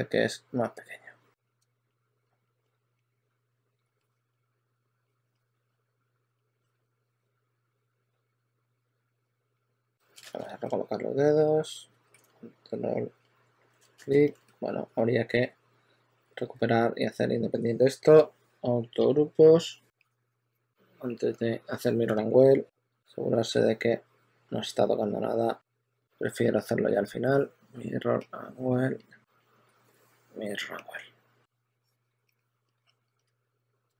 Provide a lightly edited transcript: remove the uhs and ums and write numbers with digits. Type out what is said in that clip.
que es más pequeño. Vamos a recolocar los dedos, control, clic. Bueno, habría que recuperar y hacer independiente esto, autogrupos, antes de hacer mirror and weld, asegurarse de que no se está tocando nada, prefiero hacerlo ya al final, mirror and weld, mirror and weld.